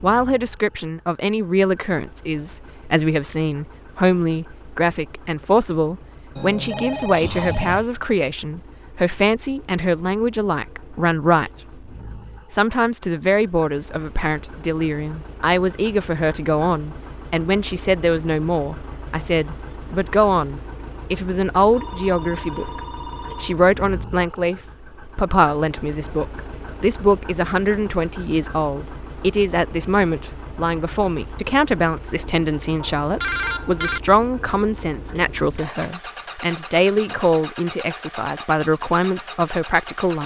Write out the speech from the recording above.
While her description of any real occurrence is, as we have seen, homely, graphic, and forcible, when she gives way to her powers of creation, her fancy and her language alike run riot, sometimes to the very borders of apparent delirium. I was eager for her to go on, and when she said there was no more, I said, "But go on." It was an old geography book. She wrote on its blank leaf, "Papa lent me this book. This book is 120 years old. It is at this moment lying before me." To counterbalance this tendency in Charlotte was the strong common sense natural to her, and daily called into exercise by the requirements of her practical life.